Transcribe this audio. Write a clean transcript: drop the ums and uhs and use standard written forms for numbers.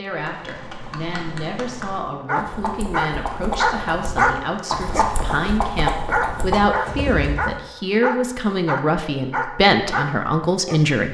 Thereafter, Nan never saw a rough-looking man approach the house on the outskirts of Pine Camp without fearing that here was coming a ruffian bent on her uncle's injury.